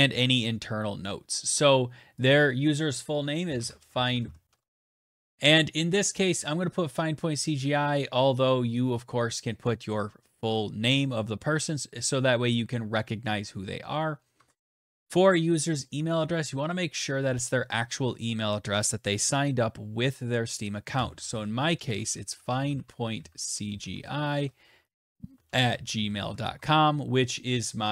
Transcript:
and any internal notes. So their user's full name is find. And in this case, I'm going to put FindPointCGI, although you, of course, can put your full name of the person so that way you can recognize who they are. For a user's email address, you want to make sure that it's their actual email address that they signed up with their Steam account. So in my case, it's FindPointCGI@gmail.com, which is my